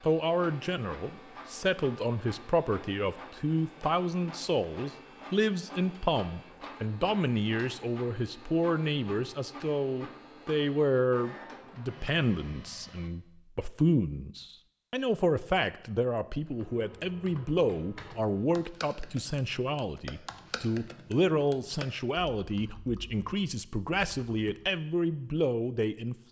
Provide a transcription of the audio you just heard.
So our general, settled on his property of 2,000 souls, lives in pomp and domineers over his poor neighbors as though they were dependents and buffoons. I know for a fact there are people who at every blow are worked up to sensuality, to literal sensuality which increases progressively at every blow they inflict.